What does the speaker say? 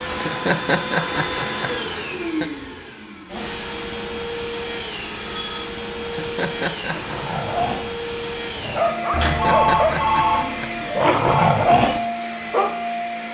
(no speech)